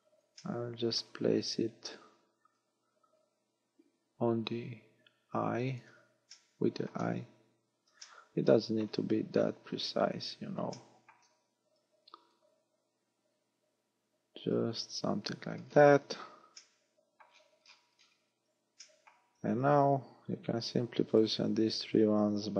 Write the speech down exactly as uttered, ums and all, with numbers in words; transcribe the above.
I'll just place it on the eye, with the eye. It doesn't need to be that precise, you know. Just something like that. And now you can simply position these three ones by